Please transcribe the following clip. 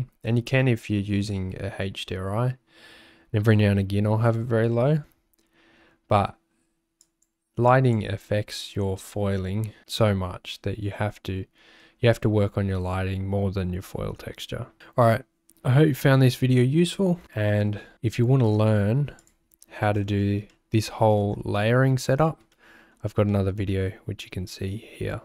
and you can if you're using a HDRI. Every now and again I'll have it very low, but lighting affects your foiling so much that you have to work on your lighting more than your foil texture. Alright, I hope you found this video useful, and if you want to learn how to do this whole layering setup, I've got another video which you can see here.